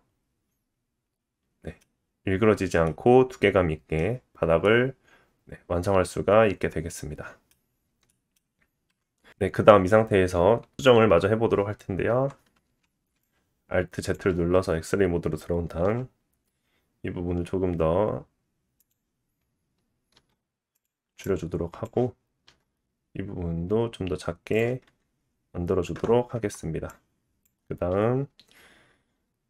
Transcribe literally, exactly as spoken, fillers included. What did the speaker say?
네, 일그러지지 않고 두께감 있게 바닥을 네, 완성할 수가 있게 되겠습니다. 네, 그 다음 이 상태에서 수정을 마저 해보도록 할 텐데요. 알트 제트를 눌러서 엑스레이 모드로 들어온 다음 이 부분을 조금 더 줄여주도록 하고 이 부분도 좀 더 작게 만들어 주도록 하겠습니다. 그 다음